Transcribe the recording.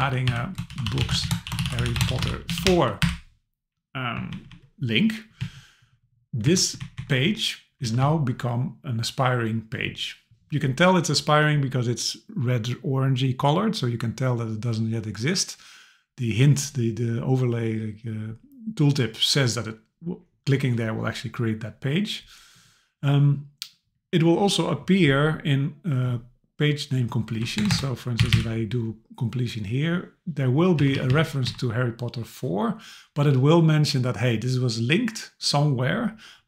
adding a books Harry Potter 4 link, this page is now become an aspiring page. You can tell it's aspiring because it's red orangey colored, so you can tell that it doesn't yet exist. The hint, the overlay tooltip says that clicking there will actually create that page. It will also appear in page name completion. So for instance, if I do completion here, there will be a reference to Harry Potter 4, but it will mention that, hey, this was linked somewhere